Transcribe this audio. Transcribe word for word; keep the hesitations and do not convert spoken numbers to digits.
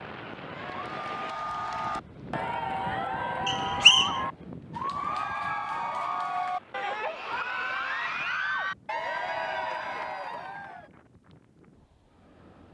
(no speech)